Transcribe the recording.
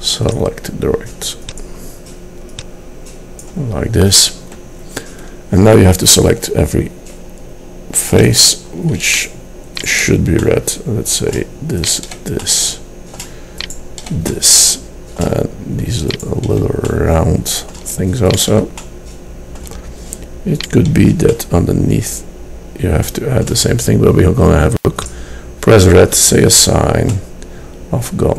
select direct like this, and now you have to select every face, which should be red. Let's say this, and these little round things also. It could be that underneath you have to add the same thing, but we're gonna have a look. Press red, say a sign of God.